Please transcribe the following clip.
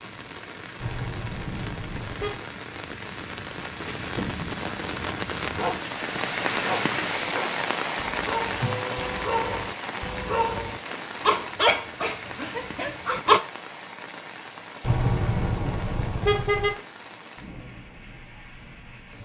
(no speech)